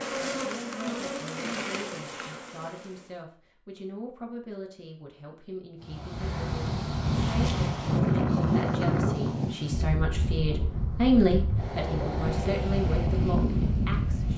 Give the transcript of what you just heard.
Yes, most definitely. Freedom outside of himself, which in all probability would help him in keeping her company. Patience, and not that jealousy she so much feared. Namely, that he would most certainly work the block, axe